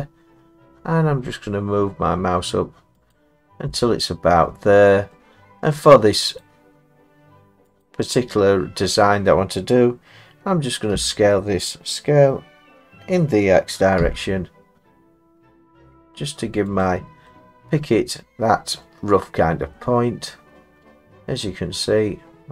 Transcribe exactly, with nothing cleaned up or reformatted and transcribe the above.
and I'm just going to move my mouse up until it's about there. And for this particular design that I want to do, I'm just going to scale this scale in the X direction, just to give my picket that rough kind of point. As you can see,